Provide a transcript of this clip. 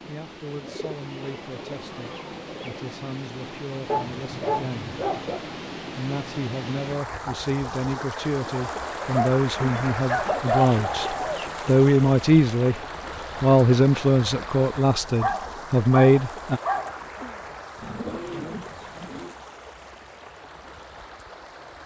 He afterwards solemnly protested that his hands were pure from illicit gain, and that he had never received any gratuity from those whom he had obliged, though he might easily, while his influence at court lasted, have made